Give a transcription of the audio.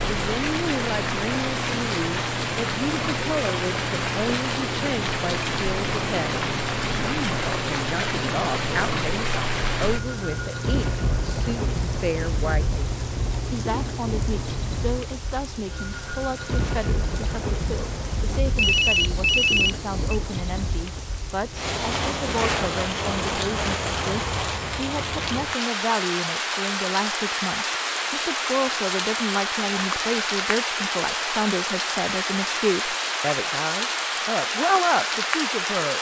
Is genuinely like ringless green, a beautiful color which can only be changed by skill with the pen. And knocking it off out hangs over with the ink suit fair whiting. His back on his knee, though it does make him pull out his feathers to have the quill. The safe in the study was certainly found open and empty, but, as Dr. Bolsover informed the police inspector, he had kept nothing of value in it during the last 6 months. Mr. Bolsover doesn't like to have any place where dirt can collect, Saunders had said as an excuse. Have it, guys? Up, well up, the freak of her!